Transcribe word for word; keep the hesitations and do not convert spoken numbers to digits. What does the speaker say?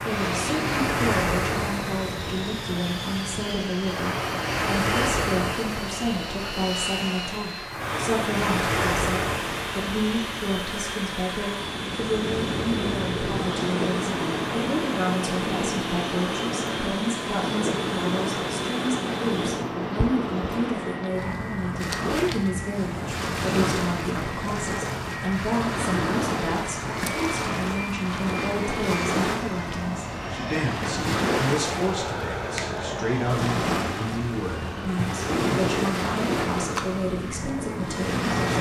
There was a certain pool which one called Elysium on the side of the river, and this pool King Porsenna took by a sudden attack, so violent, they said, that we, who are Tuscans by birth, could remain in the world poverty and ways. Their winter garments were fastened by brooches, pins, buttons, collars, strings, and hoops, many of them beautifully made and ornamented. Everything is very much for those who are the art classes, and bats and rosy bats also are mentioned in the old tales and other writings. She danced and was forced to dance, straight out of the word. Yes, which one other classes were made of expensive materials.